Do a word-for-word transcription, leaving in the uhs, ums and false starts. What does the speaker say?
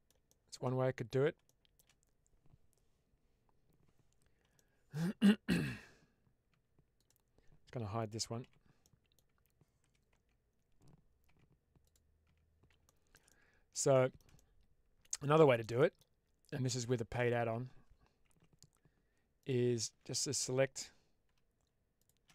That's one way I could do it. Just going to hide this one. So another way to do it, and this is with a paid add-on, is just to select